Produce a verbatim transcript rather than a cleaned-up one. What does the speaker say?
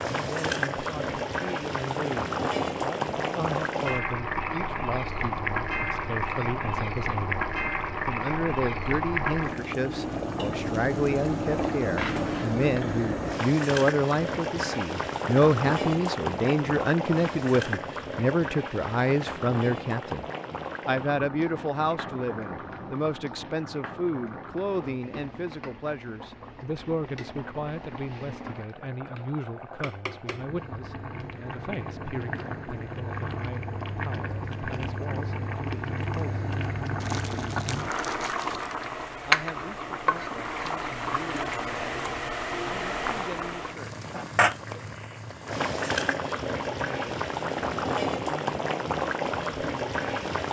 Each lost detail as carefully as I was able. From under their dirty handkerchiefs or straggly unkempt hair, the men who knew no other life but the sea, no happiness or danger unconnected with it, never took their eyes from their captain. I've had a beautiful house to live in, the most expensive food, clothing, and physical pleasures. In this work it is required that we investigate any unusual occurrence we may witness, and the face peering from the pinnacle of the high tower and its walls completely closed. I have reached the place that